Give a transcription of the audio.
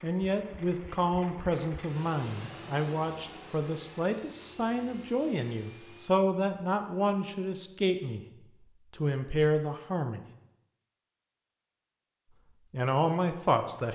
And yet, with calm presence of mind, I watched for the slightest sign of joy in you, so that not one should escape me to impair the harmony. And all my thoughts that